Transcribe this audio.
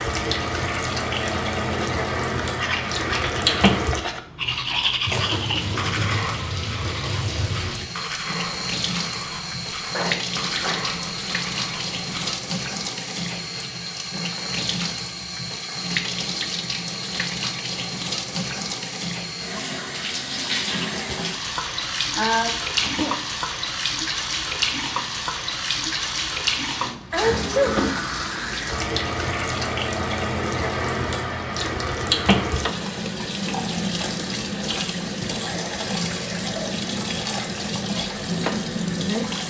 Next